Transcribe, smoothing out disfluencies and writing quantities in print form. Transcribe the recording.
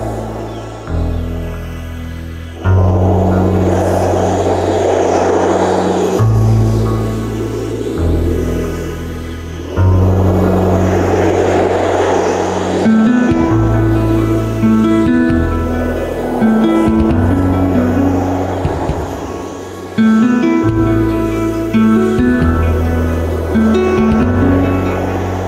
(no speech)